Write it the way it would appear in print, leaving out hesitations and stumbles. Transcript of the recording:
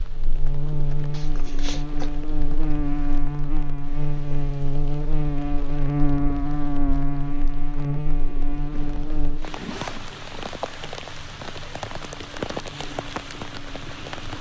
(no speech)